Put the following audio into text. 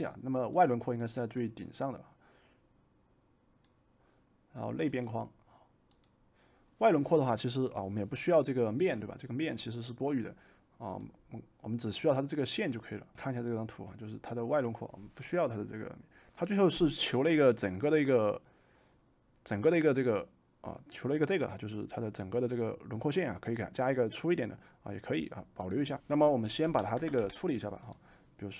那么外轮廓应该是在最顶上的，然后内边框。外轮廓的话，其实我们也不需要这个面，对吧？这个面其实是多余的我们只需要它的这个线就可以了。看一下这张图就是它的外轮廓，我们不需要它的这个，它最后是求了一个整个的一个这个求了一个这个，就是它的整个的这个轮廓线可以加一个粗一点的也可以保留一下。那么我们先把它这个处理一下吧比如